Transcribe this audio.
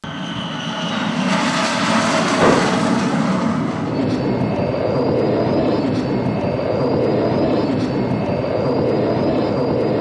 (no speech)